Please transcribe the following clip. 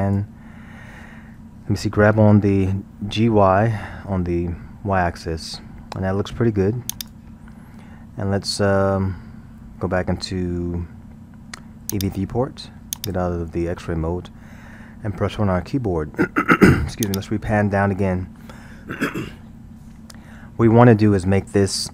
And let me see, grab on the GY on the y-axis, and that looks pretty good. And let's go back into EV viewport, get out of the X-ray mode, and press on our keyboard. Excuse me, let's repan down again. What we want to do is make this